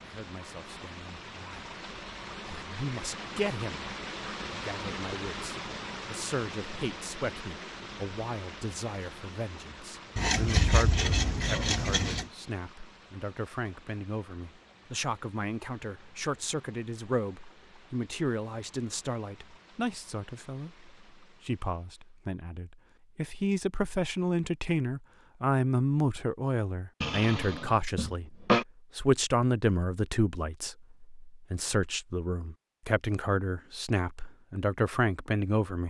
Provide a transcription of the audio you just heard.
I heard myself screaming. We must get him! I gathered my wits. A surge of hate swept me, a wild desire for vengeance. Then the charger of Captain Carter snapped, and Dr. Frank bending over me. The shock of my encounter short-circuited his robe. He materialized in the starlight. Nice sort of fellow. She paused, then added, If he's a professional entertainer, I'm a motor oiler. I entered cautiously, switched on the dimmer of the tube lights, and searched the room. Captain Carter, Snap, and Dr. Frank bending over me.